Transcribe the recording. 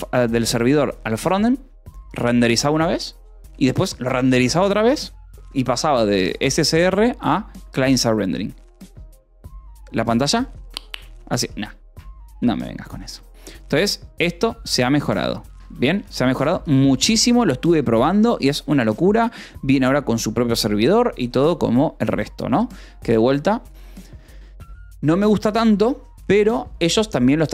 servidor al frontend, renderizaba una vez y después lo renderizaba otra vez y pasaba de SSR a client-side rendering. La pantalla, así, no me vengas con eso. Entonces, esto se ha mejorado. Bien, se ha mejorado muchísimo, lo estuve probando y es una locura. Viene ahora con su propio servidor y todo como el resto, ¿no? Que de vuelta no me gusta tanto, pero ellos también lo están